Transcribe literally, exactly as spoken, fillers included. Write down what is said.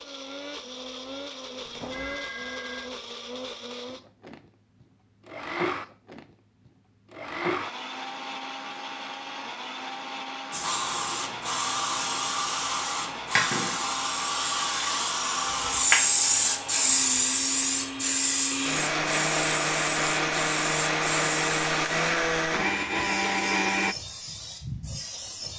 (no speech)